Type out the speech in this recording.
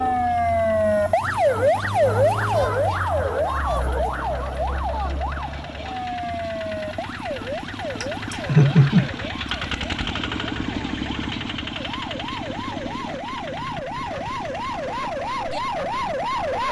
(no speech)